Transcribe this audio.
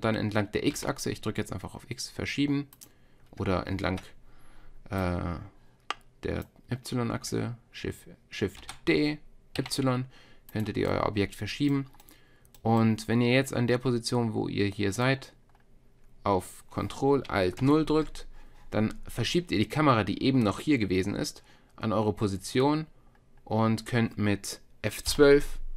dann entlang der X-Achse, ich drücke jetzt einfach auf X, verschieben oder entlang der Y-Achse, Shift D, Y, könntet ihr euer Objekt verschieben. Und wenn ihr jetzt an der Position, wo ihr hier seid, auf Ctrl Alt 0 drückt, dann verschiebt ihr die Kamera, die eben noch hier gewesen ist, an eure Position und könnt mit F12